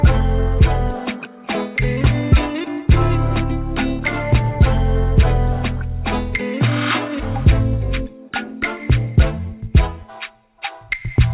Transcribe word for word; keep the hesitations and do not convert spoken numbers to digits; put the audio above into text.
(no speech)